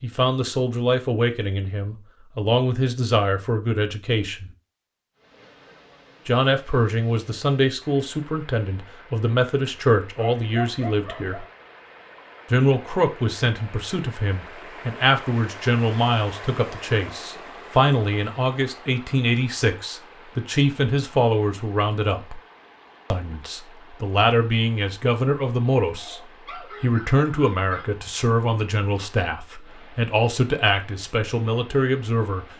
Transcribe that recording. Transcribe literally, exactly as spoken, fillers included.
He found the soldier life awakening in him, along with his desire for a good education. John F. Pershing was the Sunday school superintendent of the Methodist Church all the years he lived here. General Crook was sent in pursuit of him, and afterwards General Miles took up the chase. Finally, in August eighteen eighty-six, the chief and his followers were rounded up. The latter being as governor of the Moros. He returned to America to serve on the general staff, and also to act as special military observer